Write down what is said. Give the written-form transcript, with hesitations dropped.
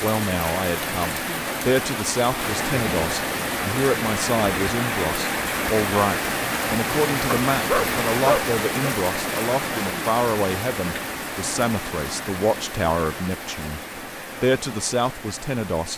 Well now I had come. There to the south was Tenedos, and here at my side was Imbros. All right, and according to the map, but aloft over Imbros, aloft in a faraway heaven, was Samothrace, the watchtower of Neptune. There to the south was Tenedos,